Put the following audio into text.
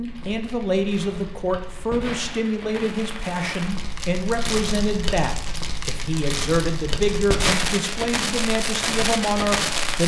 and the ladies of the court further stimulated his passion and represented that, if he exerted the vigor and displayed the majesty of a monarch, the